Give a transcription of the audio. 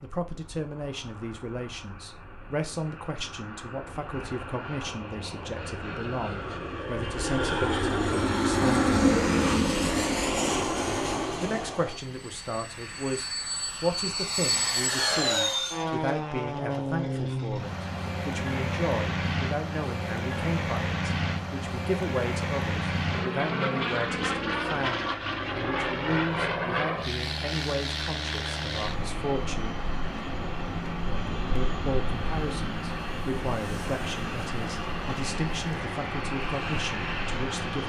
The proper determination of these relations rests on the question to what faculty of cognition they subjectively belong, whether to sensibility or understanding. The next question that was started was, what is the thing we receive without being ever thankful for it, which we enjoy without knowing how we came by it, which we give away to others without knowing where it is to be found, and which we lose without being any ways conscious of our misfortune? All comparisons require reflection, that is, a distinction of the faculty of cognition to which the given